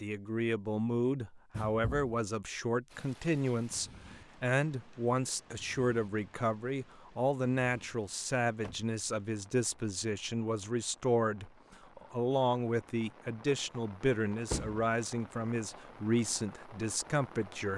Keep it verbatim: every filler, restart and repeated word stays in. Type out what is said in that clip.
The agreeable mood, however, was of short continuance, and, once assured of recovery, all the natural savageness of his disposition was restored, along with the additional bitterness arising from his recent discomfiture.